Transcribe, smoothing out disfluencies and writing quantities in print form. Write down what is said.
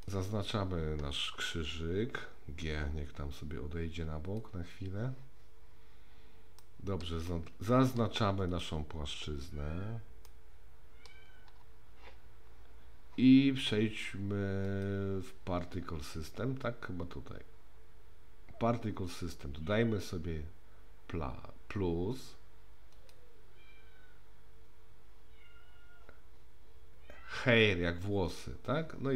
Zaznaczamy nasz krzyżyk. G niech tam sobie odejdzie na bok na chwilę. Dobrze, zaznaczamy naszą płaszczyznę. I przejdźmy w Particle System, tak? Chyba tutaj. Particle System. Dodajmy sobie plus. Hair, jak włosy, tak? No i